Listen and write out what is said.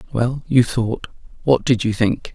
Well, you thought. What did you think?